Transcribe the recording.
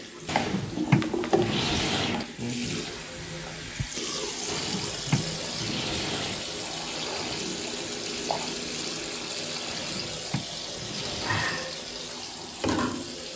(no speech)